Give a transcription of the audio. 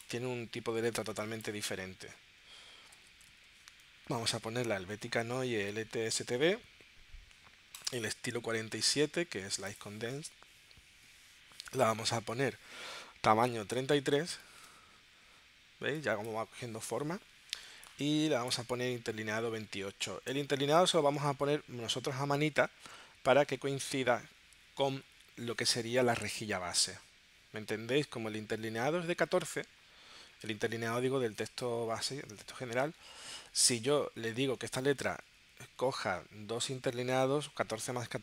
tiene un tipo de letra totalmente diferente. Vamos a poner la Helvetica Neue LTSTD, el estilo 47, que es Light Condensed. La vamos a poner tamaño 33, ¿veis? Ya como va cogiendo forma. Y le vamos a poner interlineado 28. El interlineado se lo vamos a poner nosotros a manita para que coincida con lo que sería la rejilla base. ¿Me entendéis? Como el interlineado es de 14, el interlineado digo del texto base, del texto general, si yo le digo que esta letra coja 2 interlineados, 14 más